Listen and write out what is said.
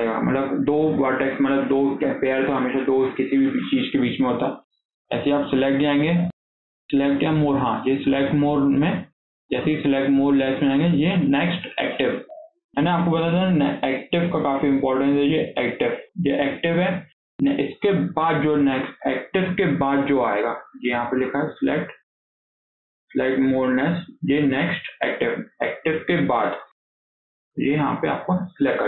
मतलब 2 वर्टेक्स मतलब 2 पेयर तो हमेशा 2 किसी भी चीज़ के बीच में होता है। ऐसे आप सिलेक्ट जाएंगे, सिलेक्ट या मोर, हाँ ये सिलेक्ट मोर में जैसे ही सिलेक्ट मोर लेस में आएंगे ये नेक्स्ट एक्टिव है ना। आपको पता था एक्टिव का काफ़ी इंपॉर्टेंस है। ये एक्टिव है, इसके बाद जो नेक्स्ट एक्टिव के बाद जो आएगा ये यहाँ पे लिखा है सिलेक्ट मोर नेक्स्ट, ये नेक्स्ट एक्टिव के बाद ये यहाँ पे आपको सिलेक्ट